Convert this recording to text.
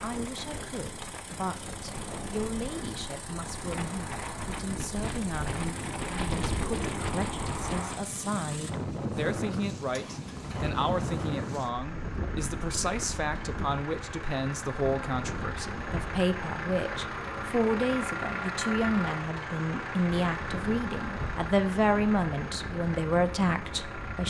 I wish I could, but your ladyship must remember that in serving our people, we must put prejudices aside. Their thinking it right, and our thinking it wrong, is the precise fact upon which depends the whole controversy. Of paper which, 4 days ago, the two young men had been in the act of reading, at the very moment when they were attacked by